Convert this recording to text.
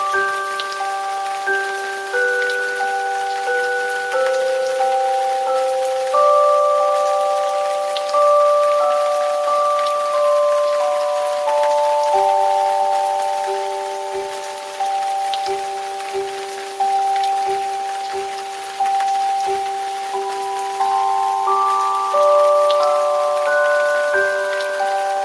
(no speech)